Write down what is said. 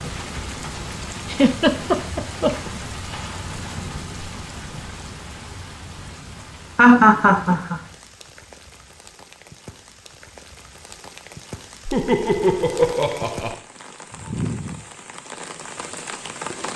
(no speech)